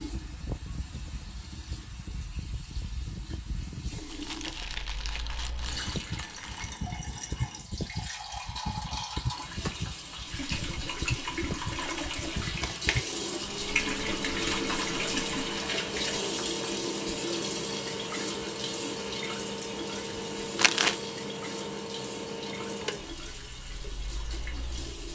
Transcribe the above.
(no speech)